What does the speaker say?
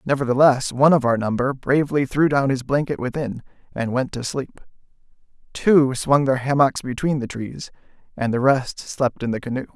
Nevertheless, one of our number bravely threw down his blanket within and went to sleep. 2 swung their hammocks between the trees, and the rest slept in the canoe.